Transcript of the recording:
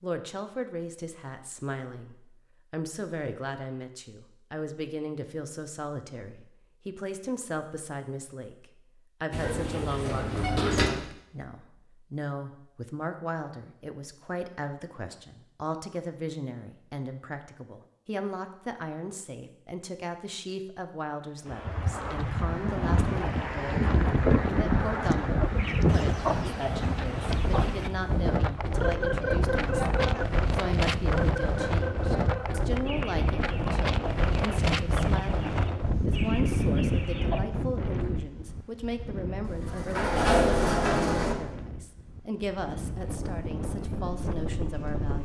Lord Chelford raised his hat, smiling. "I'm so very glad I met you. I was beginning to feel so solitary." He placed himself beside Miss Lake. "I've had such a long walk home." No, with Mark Wilder, it was quite out of the question, altogether visionary and impracticable. He unlocked the iron safe and took out the sheaf of Wilder's letters and conned the last minute. He met poor Dumbo, but it was that checklist that he did not know until I introduced myself, so I must be a good deal changed. His general liking for the children instead of smiling is one source of the delightful illusions which make the remembrance of early paradise and give us, at starting, such false notions of our value.